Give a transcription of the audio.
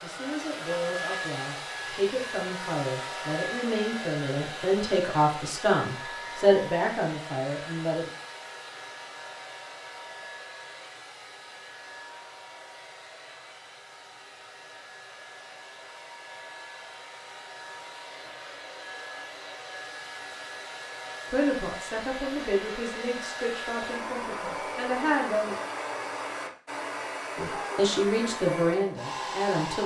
As soon as it boils up well, take it from the fire, let it remain for a minute, then take off the scum. Set it back on the fire and let it Bonaparte sat up on the bed with his legs stretched out in front of him, and a hand on it. As she reached the veranda, Adam took